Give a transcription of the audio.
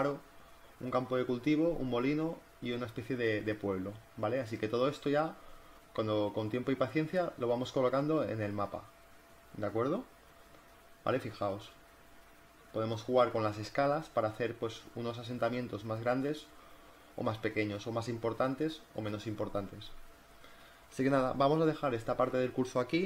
un campo de cultivo, un molino y una especie de pueblo, ¿vale? Así que todo esto ya, con tiempo y paciencia, lo vamos colocando en el mapa, ¿de acuerdo? Vale, fijaos. Podemos jugar con las escalas para hacer pues unos asentamientos más grandes o más pequeños, o más importantes o menos importantes. Así que nada, vamos a dejar esta parte del curso aquí.